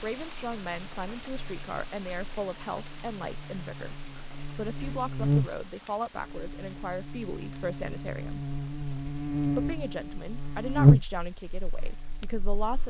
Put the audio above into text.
Raven's strong men climb into a streetcar, and they are full of health and life and vigor. But a few blocks up the road, they fall out backwards and inquire feebly for a sanitarium. But being a gentleman, I did not reach down and kick it away, because the law says